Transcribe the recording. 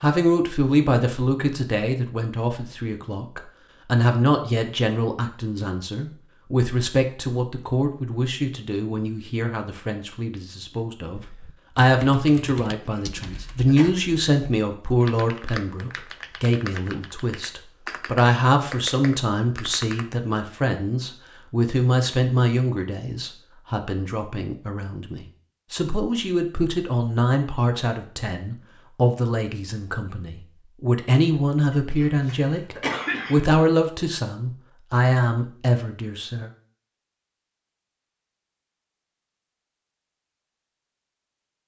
Having wrote fully by the felucca today that went off at 3 o'clock, and have not yet General Acton's answer, with respect to what the court would wish you to do when you hear how the French fleet is disposed of, I have nothing to write by the treaty. The news you sent me of poor Lord Pembroke gave me a little twist, but I have for some time perceived that my friends, with whom I spent my younger days, have been dropping around me. Suppose you had put it on 9 parts out of 10 of the ladies in company, would any one have appeared angelic? With our love to Sam, I am ever, dear sir,